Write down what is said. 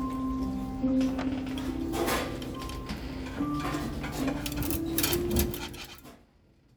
(no speech)